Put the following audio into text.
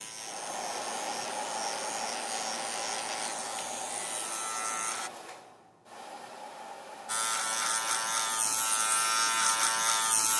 (no speech)